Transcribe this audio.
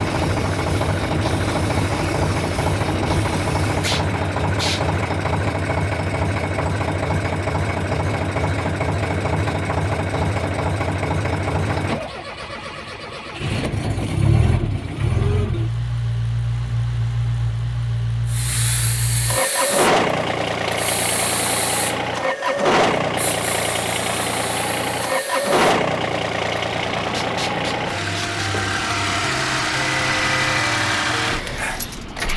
(no speech)